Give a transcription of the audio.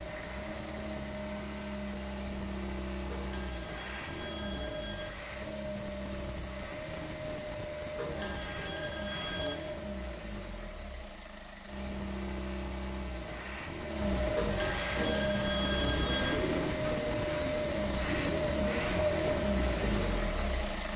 (no speech)